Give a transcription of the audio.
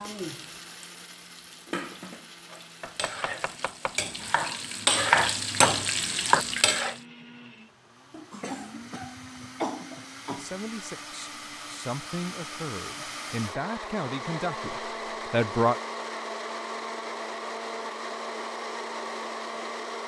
Something occurred in Bath County, Kentucky that brought